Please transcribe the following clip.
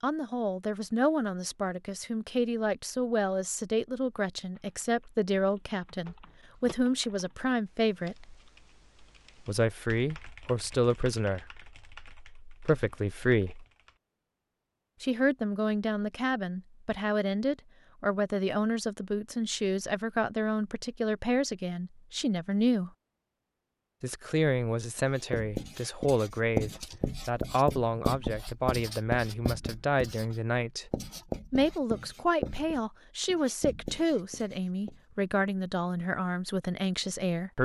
On the whole, there was no one on the Spartacus whom Katy liked so well as sedate little Gretchen, except the dear old captain, with whom she was a prime favorite. Was I free, or still a prisoner? Perfectly free. She heard them going down the cabin, but how it ended, or whether the owners of the boots and shoes ever got their own particular pairs again, she never knew. This clearing was a cemetery, this hole a grave, that oblong object the body of the man who must have died during the night. Mabel looks quite pale. She was sick too, said Amy, regarding the doll in her arms with an anxious air.